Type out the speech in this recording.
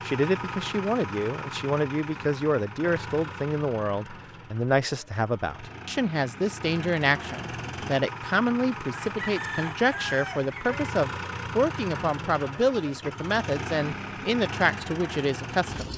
She did it because she wanted you, and she wanted you because you are the dearest old thing in the world, and the nicest to have about. Action has this danger in action, that it commonly precipitates conjecture for the purpose of working upon probabilities with the methods and in the tracks to which it is accustomed.